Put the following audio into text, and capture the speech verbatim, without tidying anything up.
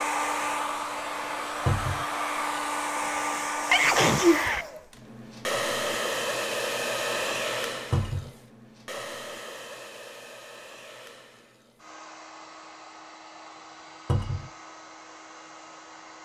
(no speech)